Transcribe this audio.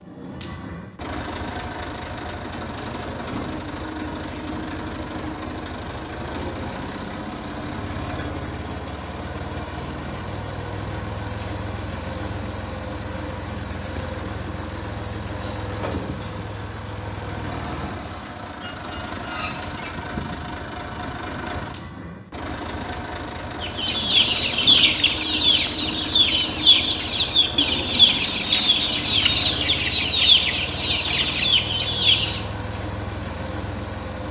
(no speech)